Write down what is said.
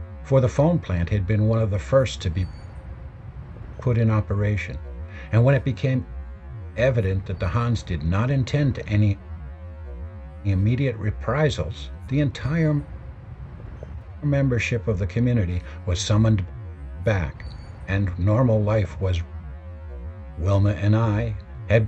for the foam plant had been one of the first to be put in operation. And when it became evident that the Hans did not intend any immediate reprisals, the entire membership of the community was summoned back, and normal life was. Wilma and I had